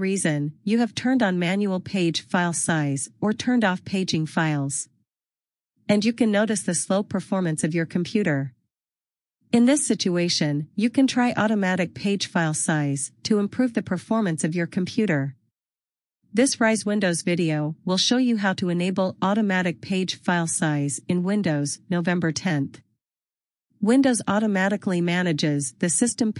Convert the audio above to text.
Reason: you have turned on manual page file size or turned off paging files. And you can notice the slow performance of your computer. In this situation, you can try automatic page file size to improve the performance of your computer. This Rise Windows video will show you how to enable automatic page file size in Windows, November 10th. Windows automatically manages the system